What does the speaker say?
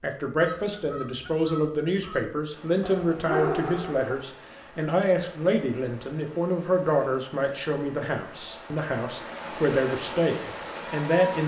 After breakfast and the disposal of the newspapers, Linton retired to his letters, and I asked Lady Linton if one of her daughters might show me the house where they were staying, and that in